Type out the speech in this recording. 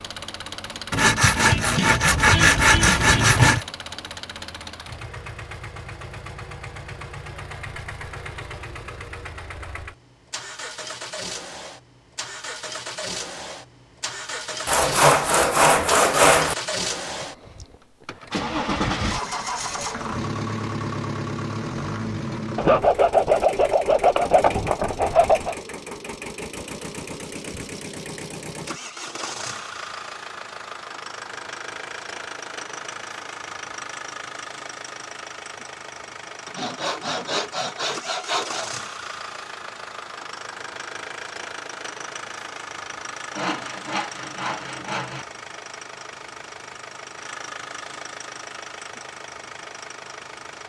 (no speech)